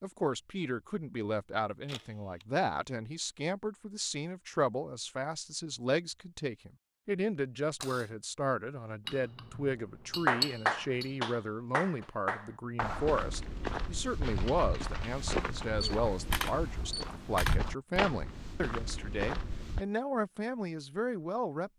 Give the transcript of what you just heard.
Of course, Peter couldn't be left out of anything like that, and he scampered for the scene of trouble as fast as his legs could take him. It ended just where it had started, on a dead twig of a tree in a shady, rather lonely part of the Green Forest. He certainly was the handsomest as well as the largest of the flycatcher family yesterday, and now our family is very well represented.